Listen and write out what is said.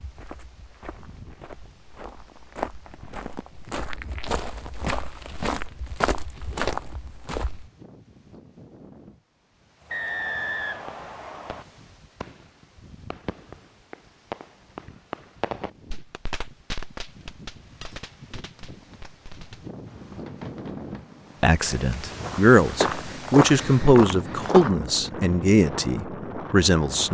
Accident. Girls, which is composed of coldness and gaiety, resembles